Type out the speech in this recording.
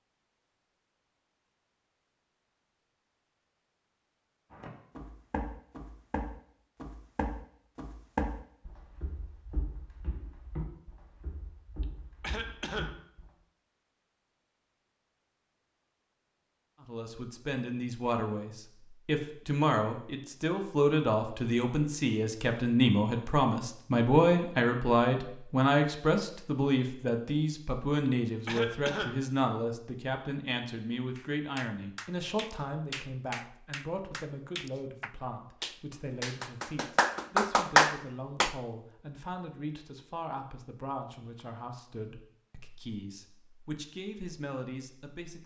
Nautilus would spend in these waterways, if tomorrow it still floated off to the open sea as Captain Nemo had promised. "My boy," I replied, when I expressed the belief that these Papuan natives were a threat to his Nautilus, the captain answered me with great irony. In a short time they came back, and brought with them a good load of the plant, which they laid at our feet. This we did with a long pole, and found it reached as far up as the branch on which our house stood. Keys, which gave his melodies a basic